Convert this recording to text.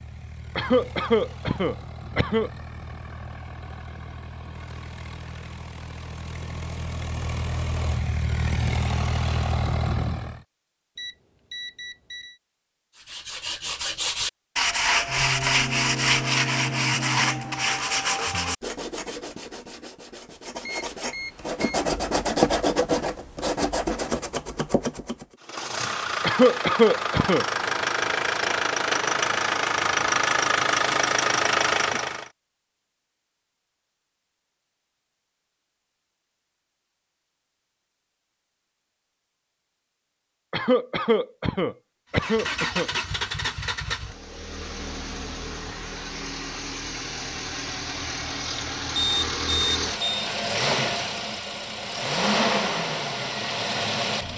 (no speech)